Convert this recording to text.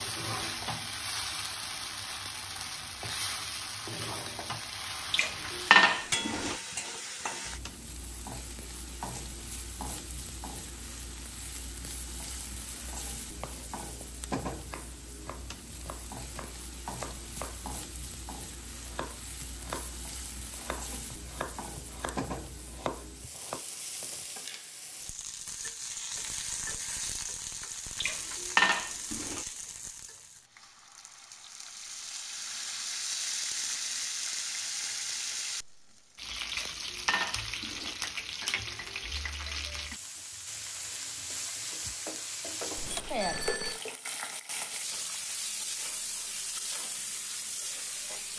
Certo.